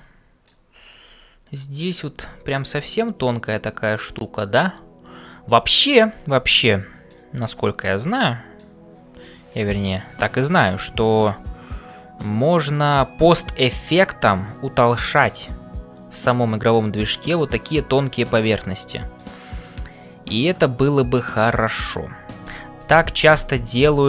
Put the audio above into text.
Здесь вот прям совсем тонкая такая штука, да? Вообще, насколько я знаю, я вернее так и знаю, что можно постэффектом утолщать в самом игровом движке вот такие тонкие поверхности. И это было бы хорошо. Так часто делают